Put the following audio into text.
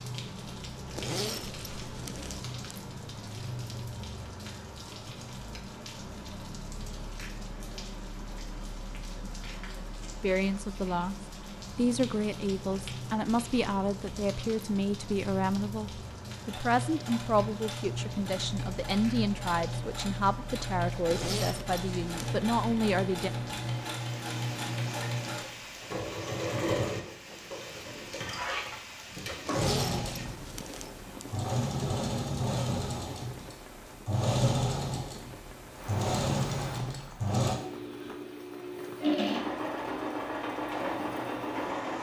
Experience of the lost. These are great evils, and it must be added that they appear to me to be irremediable. The present and probable future condition of the Indian tribes which inhabit the territories possessed by the Union, but not only are they